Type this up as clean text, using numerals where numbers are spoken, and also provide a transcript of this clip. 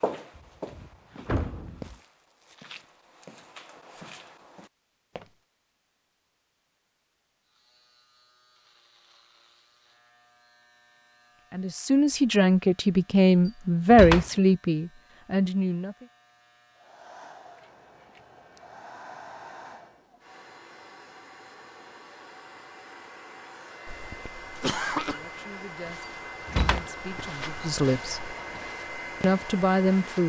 And as soon as he drank it, he became very sleepy and knew nothing. The direction of the desk, and speech on his lips, enough to buy them food.